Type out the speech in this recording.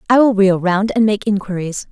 I will wheel round and make inquiries.